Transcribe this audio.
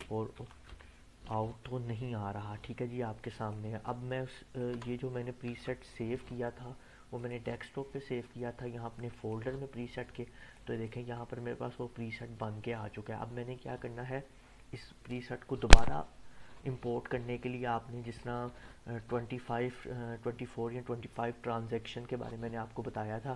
और आउट नहीं आ रहा, ठीक है जी, आपके सामने है। अब मैं ये जो मैंने प्रीसेट सेव किया था वो मैंने डेस्कटॉप पे सेव किया था यहाँ अपने फ़ोल्डर में प्रीसेट के, तो देखें यहाँ पर मेरे पास वो प्रीसेट बन के आ चुका है। अब मैंने क्या करना है, इस प्रीसेट को दोबारा इंपोर्ट करने के लिए आपने जिस तरह 24 या 25 ट्रांजैक्शन के बारे में मैंने आपको बताया था,